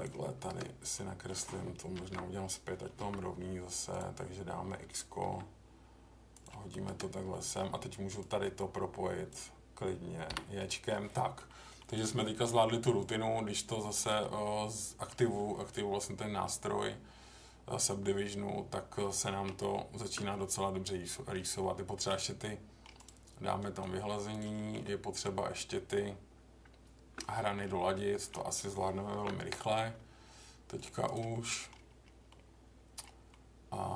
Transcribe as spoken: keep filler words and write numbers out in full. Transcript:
Takhle tady si nakreslím, to možná udělám zpět, ať to mám rovný zase, takže dáme X-ko, hodíme to takhle sem a teď můžu tady to propojit klidně Jčkem, tak. Takže jsme teďka zvládli tu rutinu, když to zase uh, aktivu, aktivu vlastně ten nástroj uh, Subdivisionu, tak uh, se nám to začíná docela dobře rýsovat. Je potřeba ještě ty, dáme tam vyhlazení, je potřeba ještě ty hrany doladit, to asi zvládneme velmi rychle. Teďka už. A